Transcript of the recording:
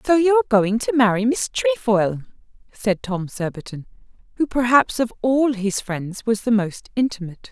"So you're going to marry Miss Trefoil," said Tom Surbiton, who perhaps of all his friends was the most intimate.